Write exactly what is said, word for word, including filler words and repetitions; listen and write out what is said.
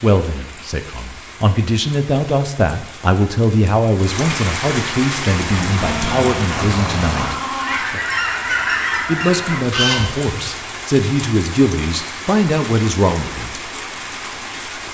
Well then, said Conall, on condition that thou dost that, I will tell thee how I was once in a harder case than to be in thy tower in prison tonight. It must be my brown horse, said he to his gillies. Find out what is wrong with him.